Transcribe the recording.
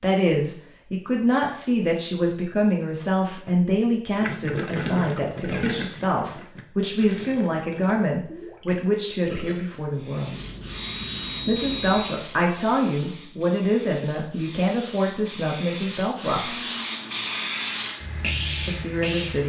That is, he could not see that she was becoming herself and daily casted aside that fictitious self which we assume like a garment with which to appear before the world. Mrs. Belthrop, I tell you what it is, Edna, you can't afford to snub Mrs. Belthrop. I'll see her in the city.